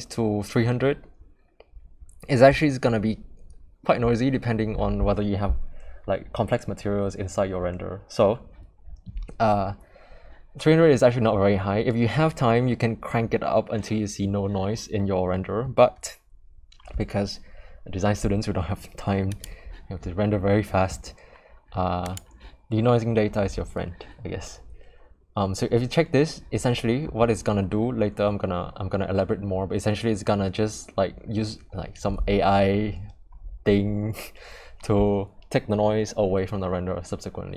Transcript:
to 300, it's actually going to be quite noisy depending on whether you have like complex materials inside your render. So 300 is actually not very high. If you have time, you can crank it up until you see no noise in your render, but because design students who don't have time, you have to render very fast, denoising data is your friend, I guess. So if you check this, essentially what it's gonna do later, I'm gonna elaborate more, but essentially it's gonna just like use like some AI thing to take the noise away from the render subsequently.